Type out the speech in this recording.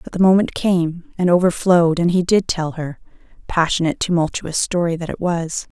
But the moment came and overflowed, and he did tell her, passionate, tumultuous story that it was.